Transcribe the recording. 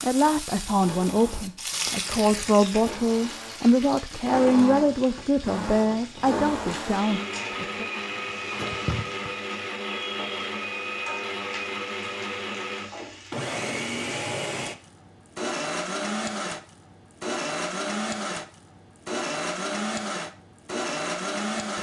At last I found one open. I called for a bottle, and without caring whether it was good or bad, I gulped it down.